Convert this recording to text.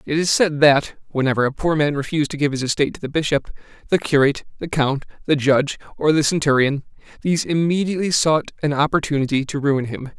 It is said that, whenever a poor man refused to give his estate to the bishop, the curate, the count, the judge, or the centurion, these immediately sought an opportunity to ruin him,